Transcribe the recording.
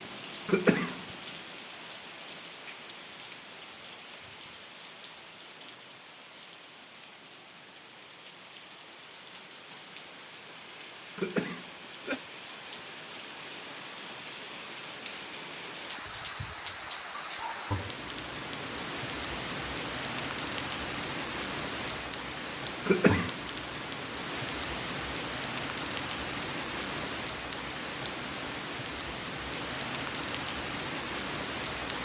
(no speech)